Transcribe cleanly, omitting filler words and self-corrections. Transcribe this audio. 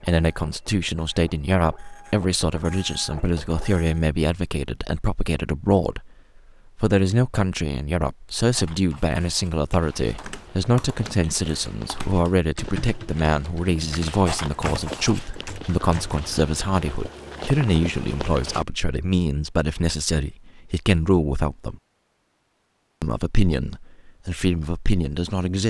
In a constitutional state in Europe, every sort of religious and political theory may be advocated and propagated abroad. For there is no country in Europe so subdued by any single authority as not to contain citizens who are ready to protect the man who raises his voice in the cause of truth from the consequences of his hardihood. Tyranny usually employs arbitrary means, but if necessary, it can rule without them. Freedom of opinion, and freedom of opinion does not exist.